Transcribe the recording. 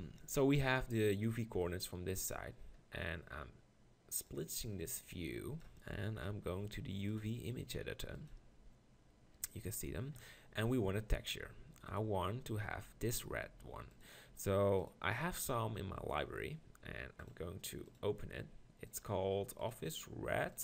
So we have the UV coordinates from this side, and I'm splitting this view, and I'm going to the UV image editor. You can see them, and we want a texture. I want to have this red one. So I have some in my library, and I'm going to open it. It's called Office Red